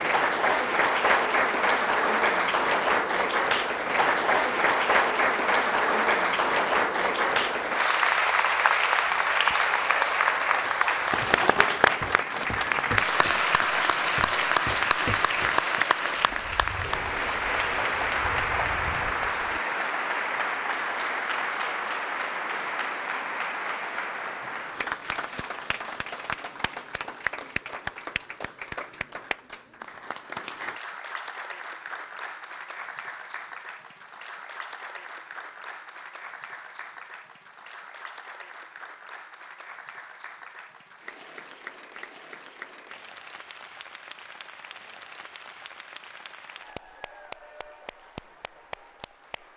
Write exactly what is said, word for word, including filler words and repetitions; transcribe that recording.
(no speech)